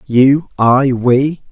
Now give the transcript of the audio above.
You, I, we.